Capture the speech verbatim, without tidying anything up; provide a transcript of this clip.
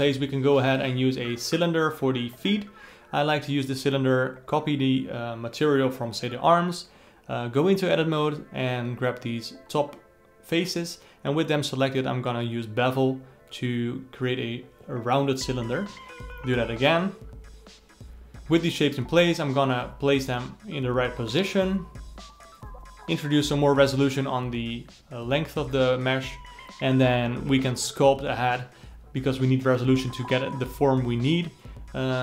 place, we can go ahead and use a cylinder for the feet. I like to use the cylinder, copy the uh, material from, say, the arms, uh, go into edit mode and grab these top faces, and with them selected, I'm gonna use bevel to create a, a rounded cylinder. Do that again. With these shapes in place, I'm gonna place them in the right position, introduce some more resolution on the uh, length of the mesh, and then we can sculpt ahead because we need resolution to get the form we need. Uh,